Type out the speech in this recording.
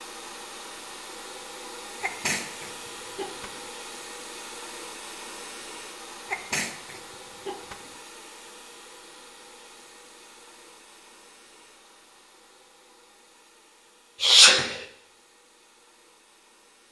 (no speech)